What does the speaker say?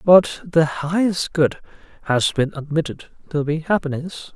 But the highest good has been admitted to be happiness.